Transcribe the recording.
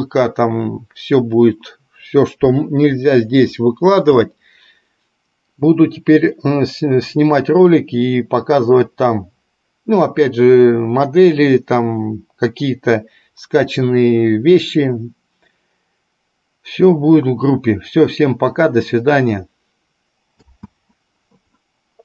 Пока там все будет, все, что нельзя здесь выкладывать, буду теперь снимать ролики и показывать там. Ну, опять же, модели, там какие-то скачанные вещи. Все будет в группе. Все, всем пока, до свидания.